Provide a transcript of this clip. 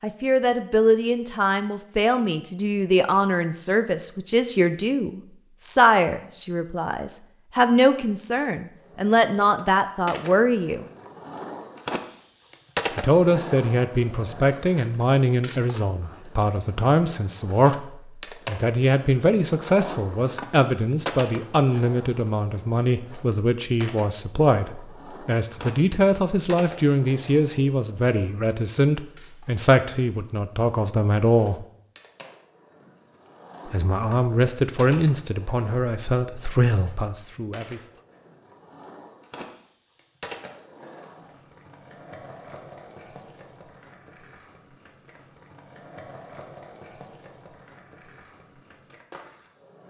I fear that ability and time will fail me to do you the honor and service which is your due." "Sire," she replies, "have no concern, and let not that thought worry you." He told us that he had been prospecting and mining in Arizona part of the time since the war, and that he had been very successful was evidenced by the unlimited amount of money with which he was supplied. As to the details of his life during these years, he was very reticent. In fact, he would not talk of them at all. As my arm rested for an instant upon her, I felt a thrill pass through every...